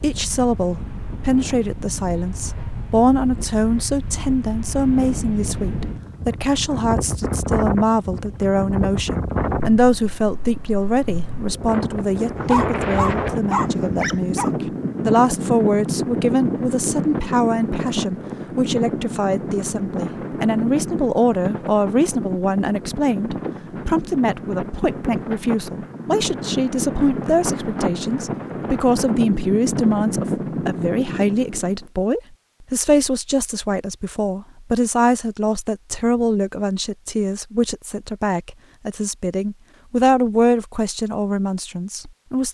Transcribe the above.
Each syllable penetrated the silence, borne on a tone so tender and so amazingly sweet, that casual hearts stood still and marvelled at their own emotion, and those who felt deeply already responded with a yet deeper thrill to the magic of that music. The last 4 words were given with a sudden power and passion which electrified the assembly. An unreasonable order, or a reasonable one unexplained, promptly met with a point-blank refusal. Why should she disappoint those expectations because of the imperious demands of a very highly excited boy? His face was just as white as before, but his eyes had lost that terrible look of unshed tears which had set her back, at his bidding, without a word of question or remonstrance, and was